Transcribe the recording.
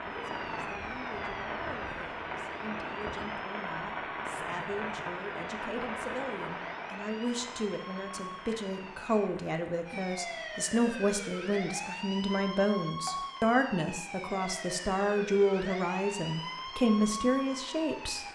Intelligent or not, savage or educated civilian. And I wish too it were not so bitterly cold, he added with a curse. This northwesterly wind has gotten into my bones. Darkness across the star-jeweled horizon came mysterious shapes,